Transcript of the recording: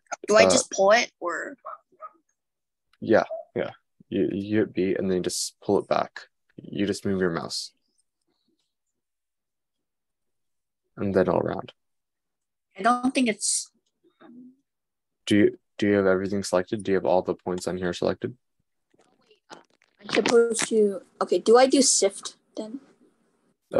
Do I just pull it or? Yeah. You hit B and then just pull it back. You just move your mouse. And then all around. I don't think it's... Do you have everything selected? Do you have all the points on here selected? I'm supposed to... Okay, do I do shift then?